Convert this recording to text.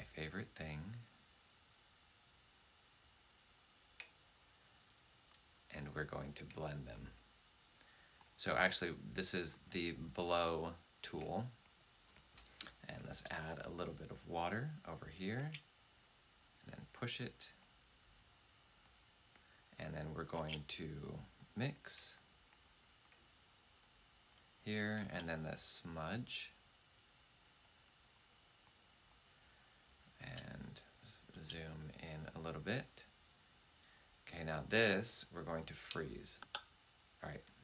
My favorite thing. And we're going to blend them. So actually, this is the blow tool. And let's add a little bit of water over here. And then push it. And then we're going to mix here, and then the smudge. And zoom in a little bit. Okay, now this we're going to freeze. All right,